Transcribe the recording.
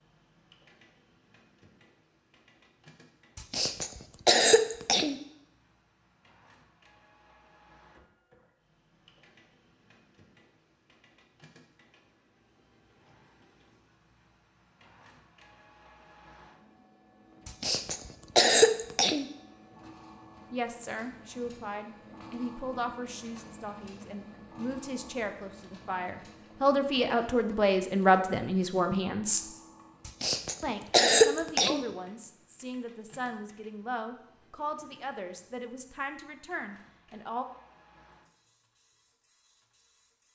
Yes, sir, she replied, and he pulled off her shoes and stockings and moved his chair close to the fire, held her feet out toward the blaze, and rubbed them in his warm hands. Some of the older ones, seeing that the sun was getting low, called to the others that it was time to return, and all